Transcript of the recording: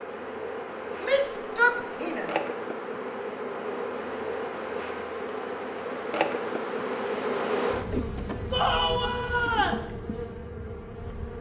Mr. Peanut. Forward!